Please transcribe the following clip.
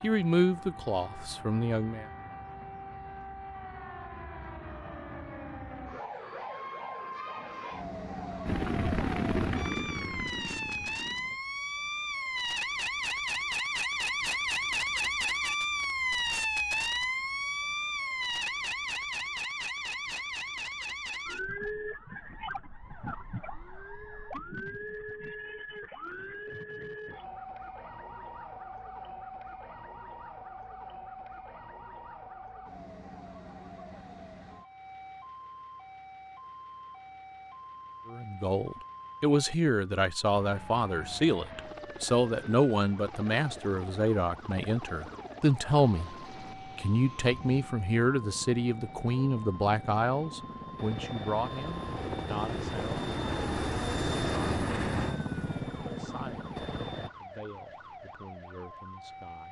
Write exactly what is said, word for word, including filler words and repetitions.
He removed the cloths from the young man. And gold. It was here that I saw thy father seal it, so that no one but the master of Zadok may enter. Then tell me, can you take me from here to the city of the Queen of the Black Isles, whence you brought him? Not as hell. The veil between the earth and the sky.